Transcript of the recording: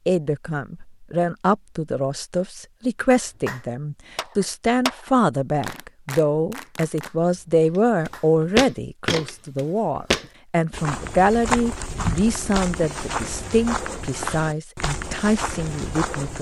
aide-de-camp ran up to the Rostovs, requesting them to stand farther back, though, as it was, they were already close to the wall, and from the gallery resounded the distinct, precise, enticingly rhythmical